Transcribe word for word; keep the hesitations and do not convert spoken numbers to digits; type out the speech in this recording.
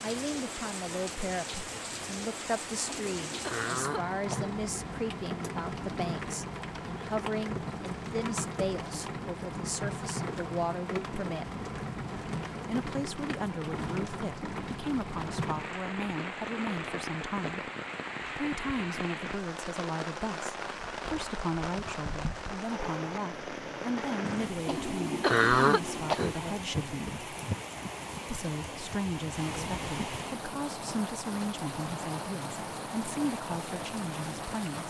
Eileen became a low parapet and looked up the stream as far as the mist creeping about the banks and hovering in thinnest veils over the surface the water would permit. In a place where the underwood grew thick, he came upon a spot where a man had remained for some time. Three times one of the birds has alighted thus, first upon the right shoulder, and then upon the left, and then midway between, on the spot where the head should be. This episode, strange as unexpected, had caused some disarrangement in his ideas, and seemed to call for change in his plans.